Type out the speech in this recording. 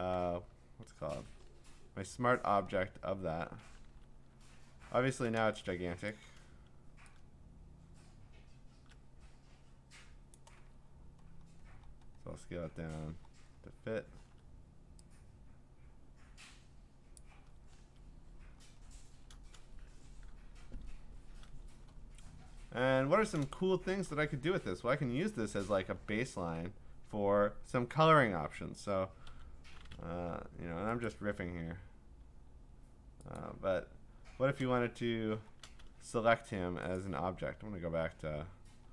what's it called? My smart object of that. Obviously now it's gigantic. So I'll scale it down to fit. And what are some cool things that I could do with this? Well, I can use this as like a baseline for some coloring options. So, you know, and I'm just riffing here. But what if you wanted to select him as an object? I'm going to go back to